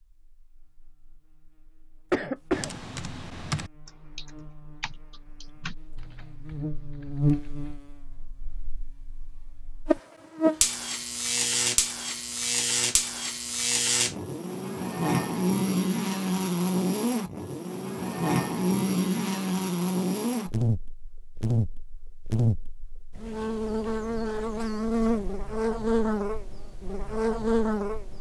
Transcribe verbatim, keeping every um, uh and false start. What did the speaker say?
(no speech)